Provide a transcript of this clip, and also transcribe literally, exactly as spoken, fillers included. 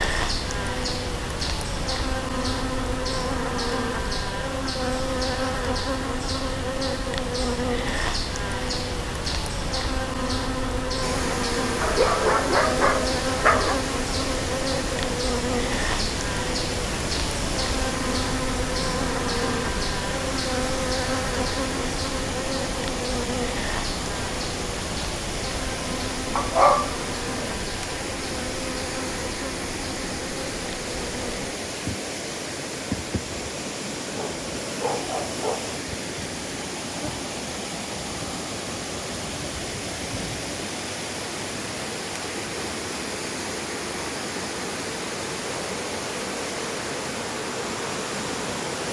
(no speech)